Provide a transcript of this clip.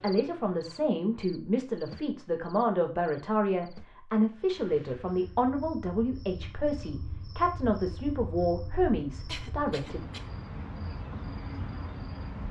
A letter from the same to Mr. Lafitte, the commander of Barataria, an official letter from the Honourable W.H. Percy, captain of the sloop of war Hermes, directed